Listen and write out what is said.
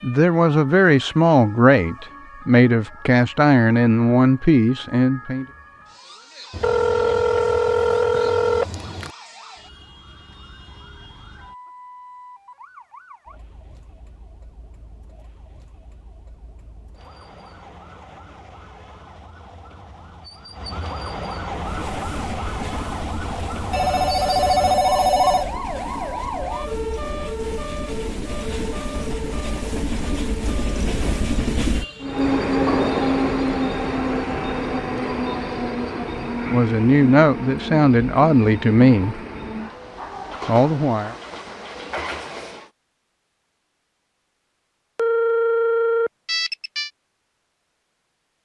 There was a very small grate made of cast iron in one piece and painted. Was a new note that sounded oddly to me. All the while,